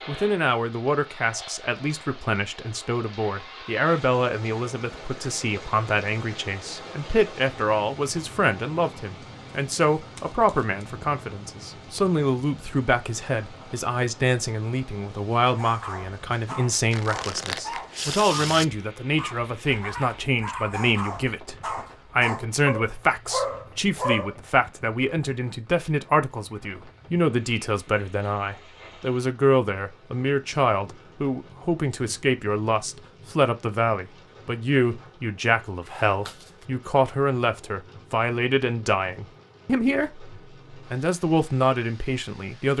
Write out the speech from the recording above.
Within an hour, the water casks at least replenished and stowed aboard, the Arabella and the Elizabeth put to sea upon that angry chase. And Pitt, after all, was his friend and loved him, and so a proper man for confidences. Suddenly Le Loup threw back his head, his eyes dancing and leaping with a wild mockery and a kind of insane recklessness. But I'll remind you that the nature of a thing is not changed by the name you give it. I am concerned with facts, chiefly with the fact that we entered into definite articles with you. You know the details better than I. There was a girl there, a mere child, who, hoping to escape your lust, fled up the valley. But you jackal of hell, you caught her and left her, violated and dying. Him here? And as the wolf nodded impatiently, the other